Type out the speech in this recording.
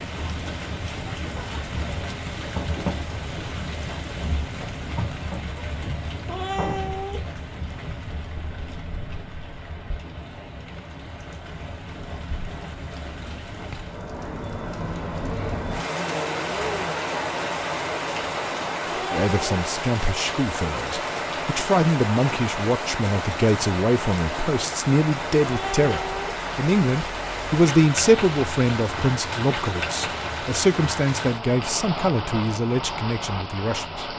Of some scampish schoolfellows, which frightened the monkish watchmen of the gates away from their posts, nearly dead with terror. In England, he was the inseparable friend of Prince Lobkowitz, a circumstance that gave some colour to his alleged connection with the Russians.